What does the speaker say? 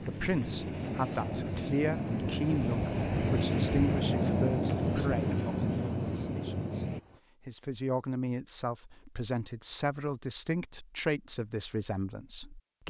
The prince had that clear and keen look which distinguishes birds of prey from normal species. His physiognomy itself presented several distinct traits of this resemblance.